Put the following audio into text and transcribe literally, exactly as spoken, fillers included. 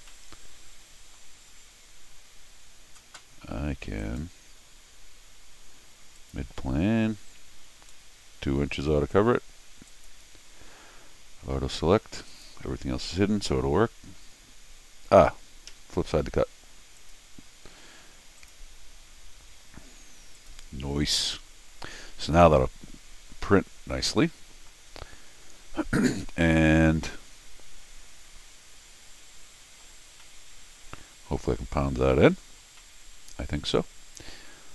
I can mid-plane, two inches ought to cover it. Auto select, everything else is hidden, so it'll work. Ah, flip side to cut. Nice. So now that'll print nicely. And hopefully I can pound that in. I think so.